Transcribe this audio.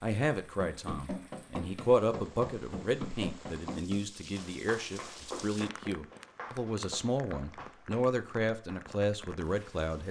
"I have it," cried Tom, and he caught up a bucket of red paint that had been used to give the airship its brilliant hue. The novel was a small one. No other craft in a class with the Red Cloud had